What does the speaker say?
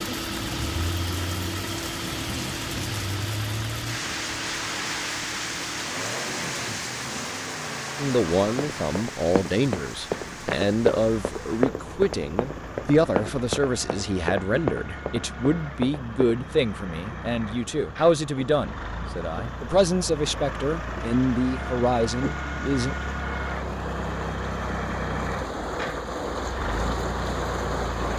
The one from all dangers, and of requiting the other for the services he had rendered. It would be good thing for me, and you too. How is it to be done? Said I. The presence of a specter in the horizon is...